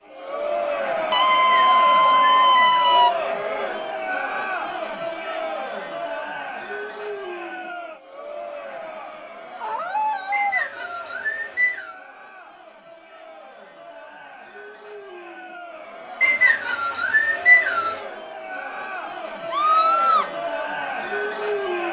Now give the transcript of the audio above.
(no speech)